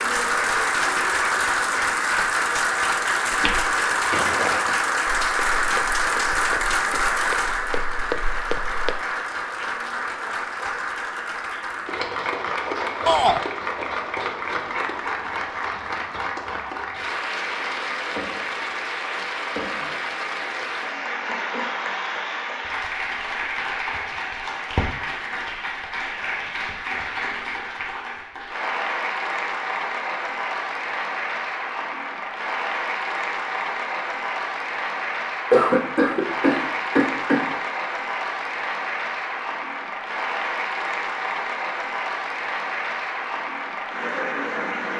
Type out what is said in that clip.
(no speech)